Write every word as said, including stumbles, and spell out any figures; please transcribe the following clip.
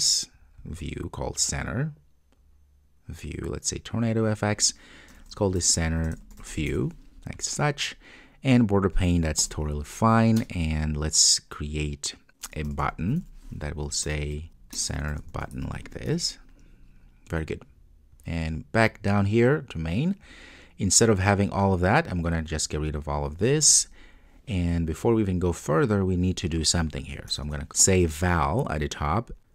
view called center view. Let's say Tornado F X. Let's call this center view like such. And border pane, that's totally fine. And let's create a button that will say center button like this. Very good. And back down here to main, instead of having all of that, I'm going to just get rid of all of this. And before we even go further, we need to do something here. So I'm going to say val at the top.